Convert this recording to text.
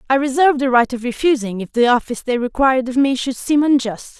I reserve the right of refusing if the office they required of me should seem unjust.